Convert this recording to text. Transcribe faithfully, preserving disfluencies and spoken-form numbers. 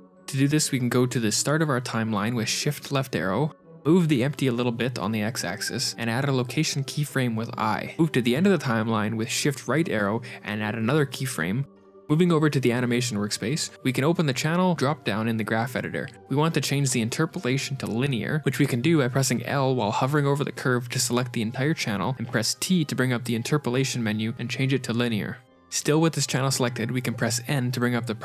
To do this, we can go to the start of our timeline with shift left arrow, move the empty a little bit on the x-axis, and add a location keyframe with I. Move to the end of the timeline with shift right arrow and add another keyframe. Moving over to the animation workspace, we can open the channel drop down in the graph editor. We want to change the interpolation to linear, which we can do by pressing L while hovering over the curve to select the entire channel, and press T to bring up the interpolation menu and change it to linear. Still with this channel selected, we can press N to bring up the